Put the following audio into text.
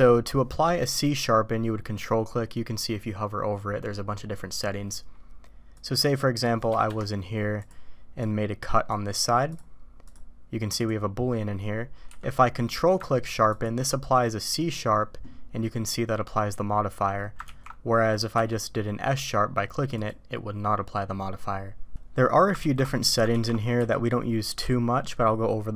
So to apply a C sharpen, you would control click. You can see if you hover over it, there's a bunch of different settings. So say for example I was in here and made a cut on this side. You can see we have a boolean in here. If I control click sharpen, this applies a C sharp, and you can see that applies the modifier. Whereas if I just did an S sharp by clicking it, it would not apply the modifier. There are a few different settings in here that we don't use too much, but I'll go over